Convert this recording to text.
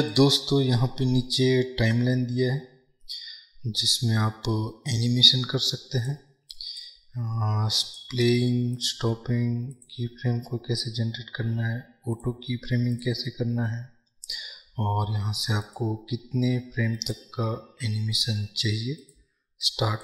दोस्तों यहाँ पे नीचे टाइमलाइन दिया है जिसमें आप एनिमेशन कर सकते हैं, प्लेइंग, स्टॉपिंग, की फ्रेम को कैसे जनरेट करना है, ऑटो की फ्रेमिंग कैसे करना है, और यहाँ से आपको कितने फ्रेम तक का एनिमेशन चाहिए, स्टार्ट